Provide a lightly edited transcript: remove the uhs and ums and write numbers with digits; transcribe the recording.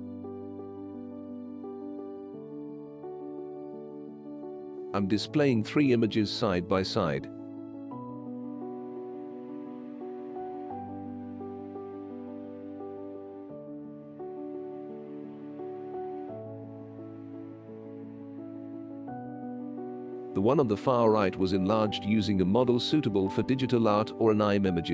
I'm displaying 3 images side by side. The one on the far right was enlarged using a model suitable for digital art or an iMages.